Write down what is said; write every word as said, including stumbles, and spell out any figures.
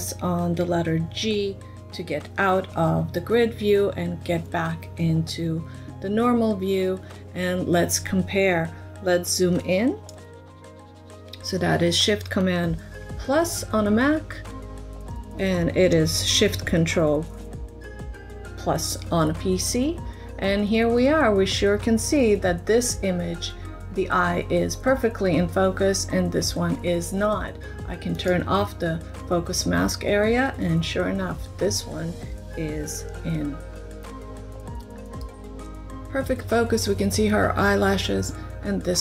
on the letter G to get out of the grid view and get back into the normal view. And let's compare. Let's zoom in. So that is Shift Command plus on a Mac, and it is Shift Control plus on a P C. And here we are. We sure can see that this image, the eye is perfectly in focus and this one is not. I can turn off the focus mask area and sure enough, this one is in perfect focus. We can see her eyelashes, and this